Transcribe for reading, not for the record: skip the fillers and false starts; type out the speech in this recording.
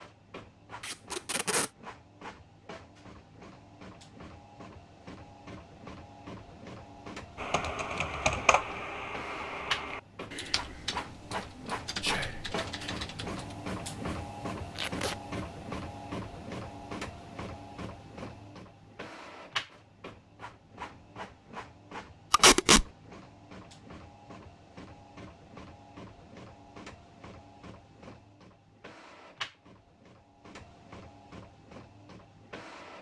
(no speech)